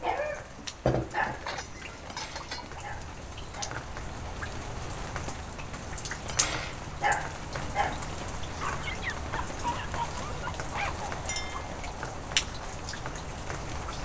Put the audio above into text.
(no speech)